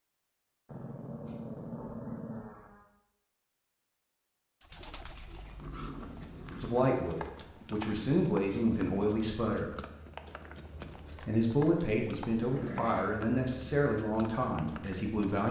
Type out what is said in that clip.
Of light wood, which were soon blazing with an oily sputter, and his bullet pate was bent over the fire an unnecessarily long time as he blew valiantly